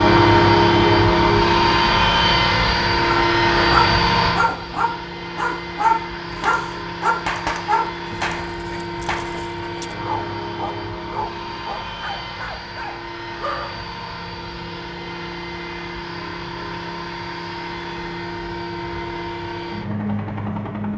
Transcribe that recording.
(no speech)